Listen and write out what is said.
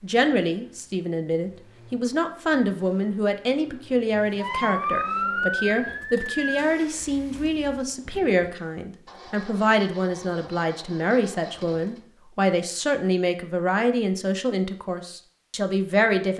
Generally, Stephen admitted, he was not fond of women who had any peculiarity of character, but here the peculiarity seemed really of a superior kind, and provided one is not obliged to marry such women, why they certainly make a variety in social intercourse. It shall be very difficult